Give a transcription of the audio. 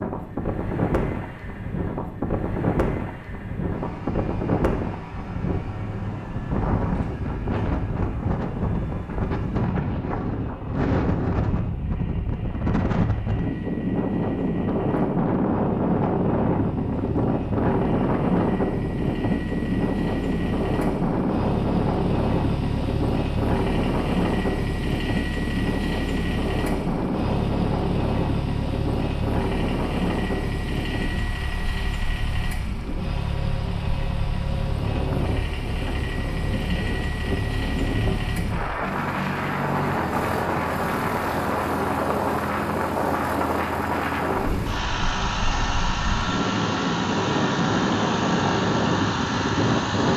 (no speech)